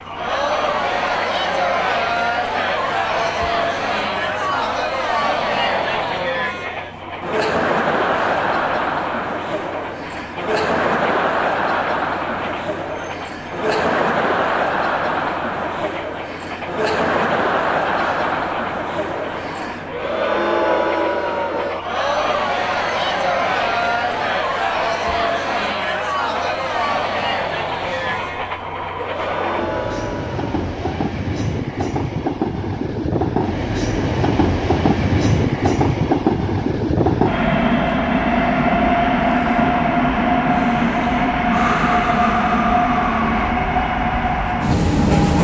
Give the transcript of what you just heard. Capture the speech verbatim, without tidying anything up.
(no speech)